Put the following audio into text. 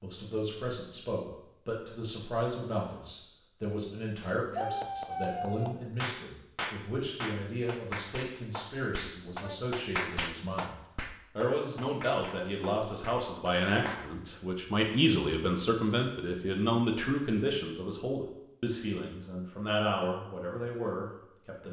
Most of those present spoke, but to the surprise of Malchus there was an entire absence of that gloom and mystery with which the idea of a state conspiracy was associated in his mind. There was no doubt that he had lost his houses by an accident, which might easily have been circumvented if he had known the true conditions of his holding. His feelings, and from that hour, whatever they were, kept the